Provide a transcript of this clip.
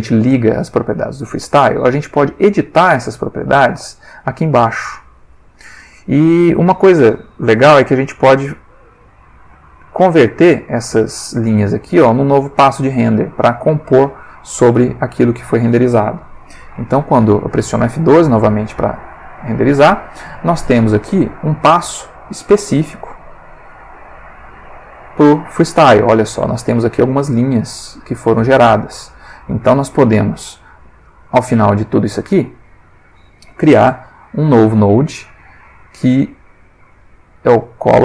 A gente liga as propriedades do Freestyle, a gente pode editar essas propriedades aqui embaixo. E uma coisa legal é que a gente pode converter essas linhas aqui, ó, num novo passo de render, para compor sobre aquilo que foi renderizado. Então, quando eu pressiono F12 novamente para renderizar, nós temos aqui um passo específico para o Freestyle. Olha só, nós temos aqui algumas linhas que foram geradas. Então, nós podemos, ao final de tudo isso aqui, criar um novo node que eu colo